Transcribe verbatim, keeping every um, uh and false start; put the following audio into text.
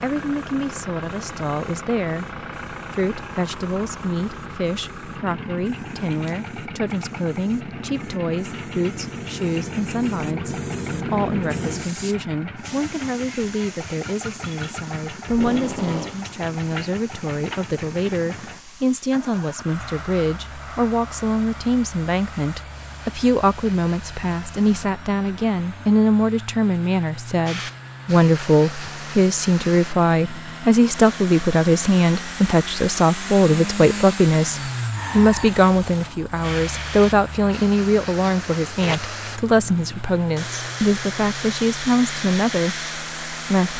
Everything that can be sold at a stall is there: fruit, vegetables, meat, fish, crockery, tinware, children's clothing, cheap toys, boots, shoes, and sunbonnets, all in reckless confusion. One can hardly believe that there is a sunny side when one descends from his travelling observatory a little later, and stands on Westminster Bridge, or walks along the Thames Embankment. A few awkward moments passed, and he sat down again, and in a more determined manner said, "Wonderful," his seemed to reply, as he stealthily put out his hand and touched the soft fold of its white fluffiness. He must be gone within a few hours, though without feeling any real alarm for his aunt, to lessen his repugnance. It is the fact that she is promised to another. Matthew